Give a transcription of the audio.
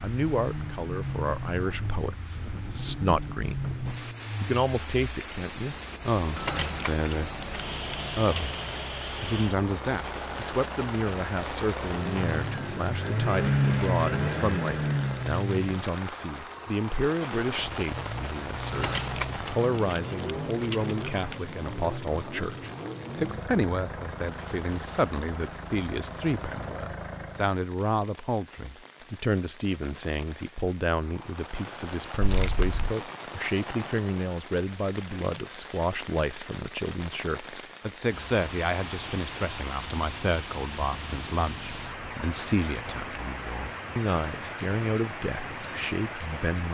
A new art color for our Irish poets. Snot green. You can almost taste it, can't you? Oh, I didn't understand. He swept the mirror a half circle in the air, flashed the tidings abroad in the sunlight, now radiant on the sea. The Imperial British States, he answered, his color rising in the Holy Roman Catholic and Apostolic Church. 6 pennyworth, I said, feeling suddenly that Celia's 3 pennyworth sounded rather paltry. He turned to Stephen, saying as he pulled down neatly the peaks of his primrose waistcoat, her shapely fingernails reddened by the blood of squashed lice from the children's shirts. At 6:30 I had just finished dressing after my 3rd cold bath since lunch, and Celia tapped on the door. Eyes staring out of death, to shake and bend